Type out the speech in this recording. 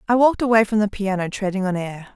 I walked away from the piano treading on air.